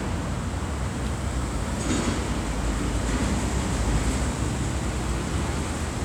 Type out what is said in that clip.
(no speech)